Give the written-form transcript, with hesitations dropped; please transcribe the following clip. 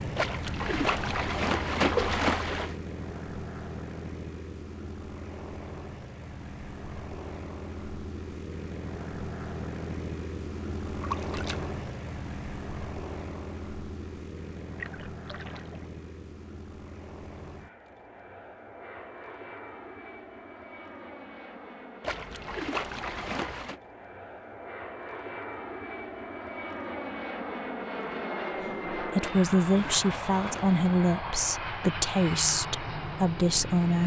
It was as if she felt on her lips the taste of dishonor.